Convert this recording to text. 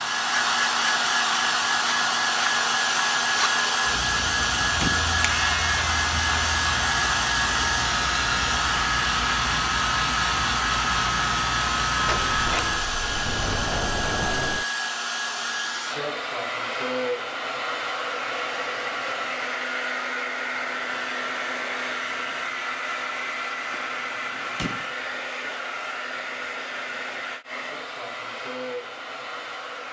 (no speech)